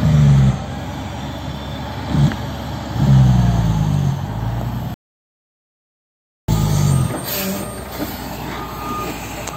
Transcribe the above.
(no speech)